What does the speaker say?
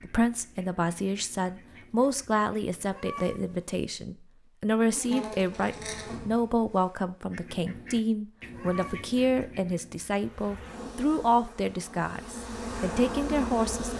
The prince and the vizier's son most gladly accepted the invitation, and received a right noble welcome from the king. When the fakir and his disciple threw off their disguise, and taking their horses